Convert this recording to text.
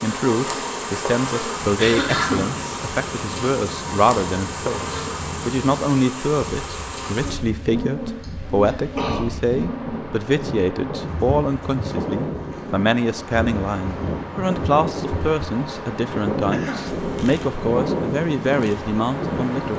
In truth, his sense of prosaic excellence affected his verse rather than his prose, which is not only fervid, richly figured, poetic, as we say, but vitiated, all unconsciously, by many a spanning line. Different classes of persons, at different times, make of course very various demands upon literature.